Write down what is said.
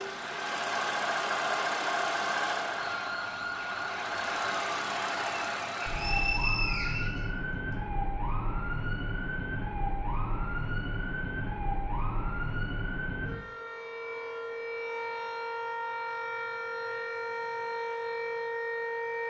(no speech)